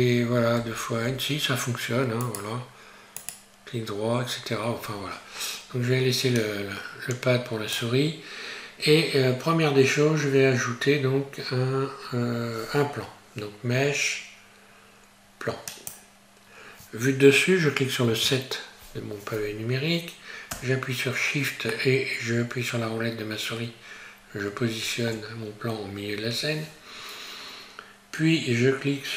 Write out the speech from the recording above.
Et voilà, 2 fois N, si ça fonctionne, hein, voilà. Clic droit, etc. Enfin voilà. Donc je vais laisser le pad pour la souris. Et première des choses, je vais ajouter donc un plan. Donc mèche, plan. Vu de dessus, je clique sur le set de mon pavé numérique. J'appuie sur Shift et j'appuie sur la roulette de ma souris. Je positionne mon plan au milieu de la scène. Puis je clique